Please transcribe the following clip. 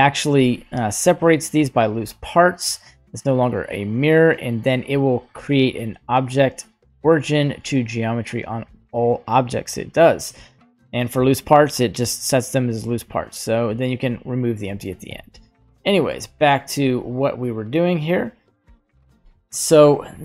actually separates these by loose parts. It's no longer a mirror, and then it will create an object origin to geometry on all objects it does. And for loose parts, it just sets them as loose parts. So then you can remove the empty at the end. Anyways, back to what we were doing here. So